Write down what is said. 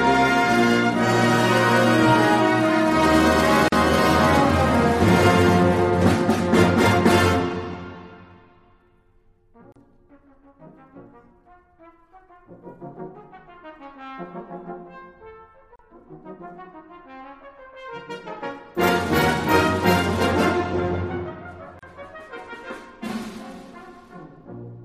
(no speech)